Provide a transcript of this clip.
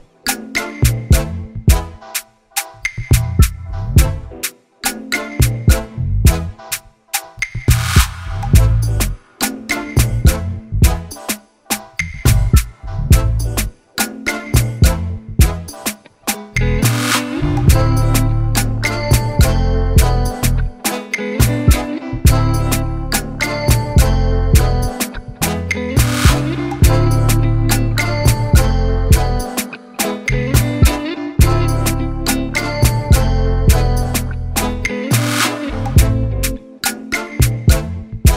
(no speech)